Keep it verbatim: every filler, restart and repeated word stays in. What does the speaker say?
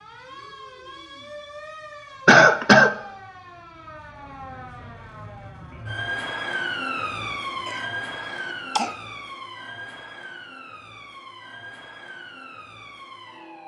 (no speech)